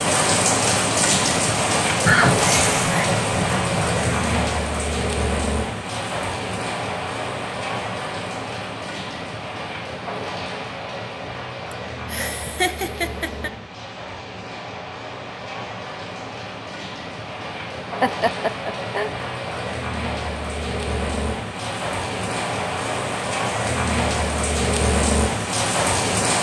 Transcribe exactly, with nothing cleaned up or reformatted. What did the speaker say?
(no speech)